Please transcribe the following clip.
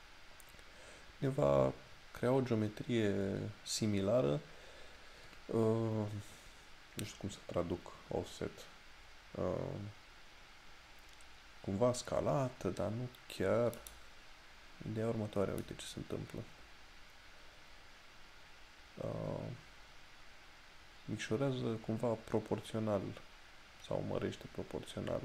ne va crea o geometrie similară, nu știu cum să traduc offset, cumva scalată, dar nu chiar. Ideea următoare, uite ce se întâmplă. Micșorează cumva proporțional sau mărește proporțional